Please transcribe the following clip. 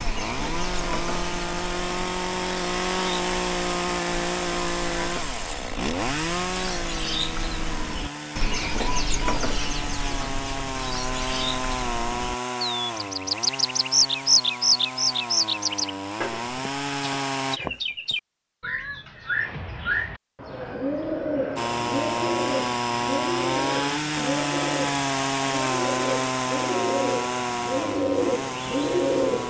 (no speech)